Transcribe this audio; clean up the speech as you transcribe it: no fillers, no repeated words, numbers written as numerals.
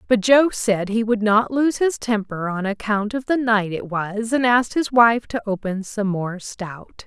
But Joe said he would not lose his temper on account of the night it was, and asked his wife to open some more stout.